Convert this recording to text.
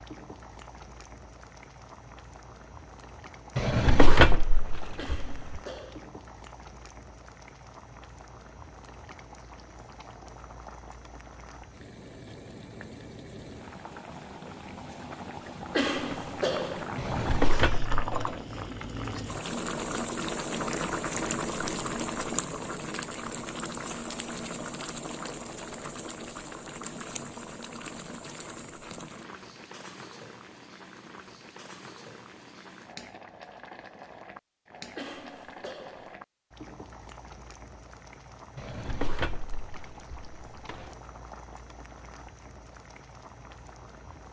(no speech)